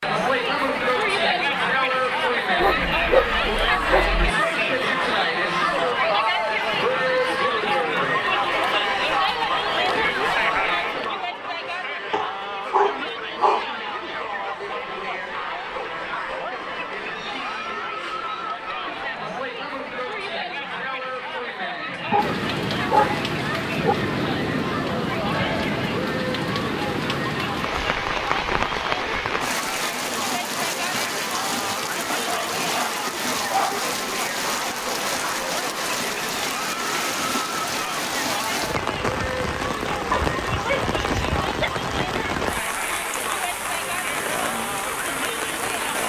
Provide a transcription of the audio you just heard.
(no speech)